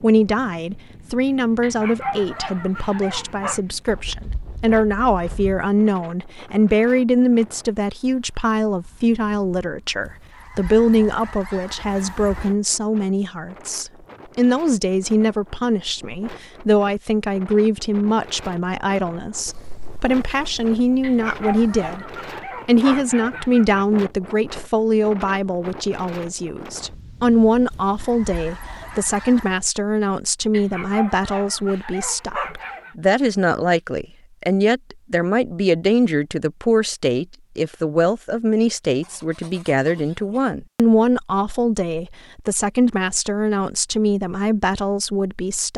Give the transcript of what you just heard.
When he died, 3 numbers out of 8 had been published by subscription, and are now, I fear, unknown, and buried in the midst of that huge pile of futile literature, the building up of which has broken so many hearts. In those days he never punished me, though I think I grieved him much by my idleness. But in passion he knew not what he did, and he has knocked me down with the great folio Bible which he always used. On one awful day, the second master announced to me that my battles would be stopped. That is not likely, and yet there might be a danger to the poor state if the wealth of many states were to be gathered into one. On one awful day, the second master announced to me that my battles would be stopped.